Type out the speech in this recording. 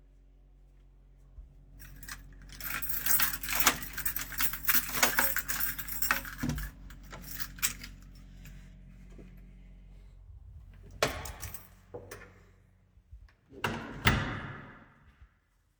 (no speech)